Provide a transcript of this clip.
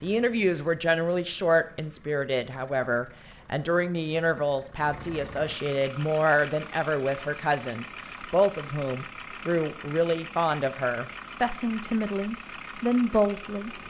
The interviews were generally short and spirited, however, and during the intervals, Patsy associated more than ever with her cousins, both of whom grew really fond of her, confessing timidly, then boldly,